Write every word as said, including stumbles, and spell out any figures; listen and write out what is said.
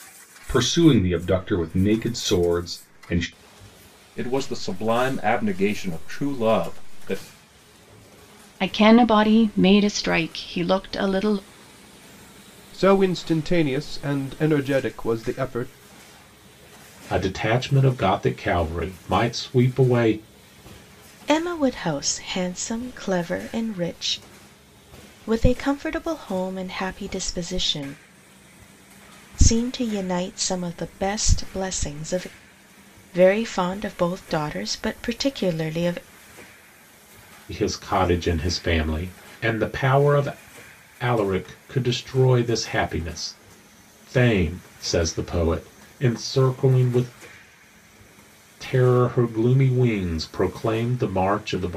pursuing the abductor with naked swords and... It was the sublime abnegation of true love that... I ken a body made a strike, he looked a little... So instantaneous and energetic was the effort. A detachment of Gothic cavalry might sweep away. Emma Woodhouse, handsome, clever, and rich, with a comfortable home and happy disposition, seemed to unite some of the best blessings of... Very fond of both daughters, but particularly of... his cottage and his family, and the power of Alaric could destroy this happiness. Fame, says the poet, encircling with terror her gloomy wings, proclaimed the march of the